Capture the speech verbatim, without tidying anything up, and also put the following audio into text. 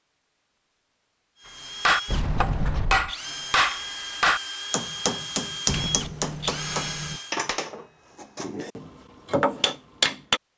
(no speech)